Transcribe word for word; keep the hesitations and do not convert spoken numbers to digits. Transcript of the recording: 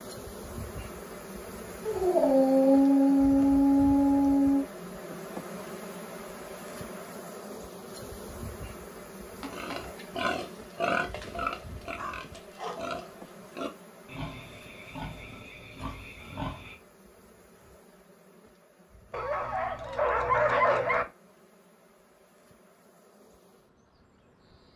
(no speech)